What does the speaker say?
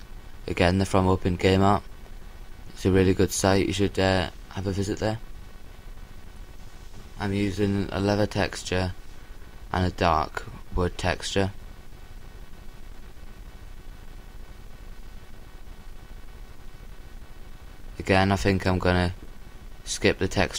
Again, they're from up in Kmart. It's a really good site, you should have a visit there. I'm using a leather texture and a dark wood texture. Again, I think I'm gonna skip the texture